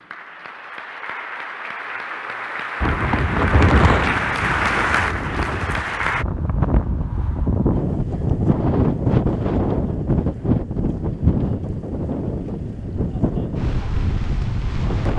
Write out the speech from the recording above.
(no speech)